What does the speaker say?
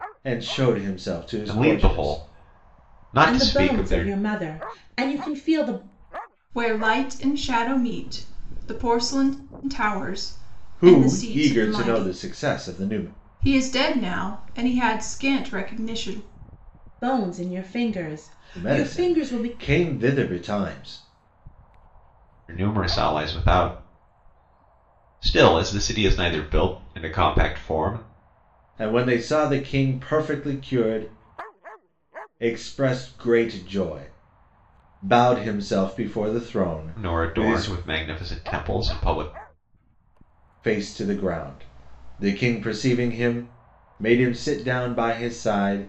and showed himself to his and leave the hole, not and to speak of their... your mother, and you can feel the... Where light and shadow meet, the porcelain towers, and the seats eager to know the success of the Newman. He is dead now, and he had scant recognition. Bones in your fingers. Your fingers will be... came thither betimes. There are numerous allies without. Still, as the city is neither built in a compact form, and when they saw the king perfectly cured, expressed great joy, bowed himself before the throne, nor adorned with magnificent temples and public, face to the ground. The king, perceiving him, made him sit down by his side,